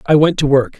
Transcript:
I went to work.